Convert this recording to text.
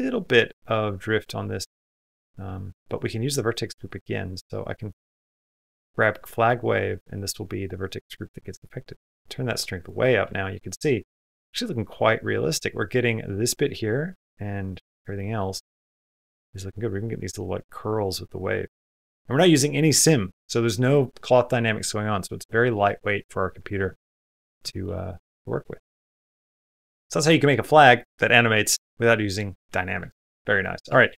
little bit of drift on this, but we can use the vertex group again. So I can grab flag wave, and this will be the vertex group that gets affected. Turn that strength way up now. You can see, actually looking quite realistic. We're getting this bit here, and everything else is looking good. We're even getting these little like curls with the wave. And we're not using any sim, so there's no cloth dynamics going on. So it's very lightweight for our computer to work with. So that's how you can make a flag that animates without using dynamics. Very nice. All right,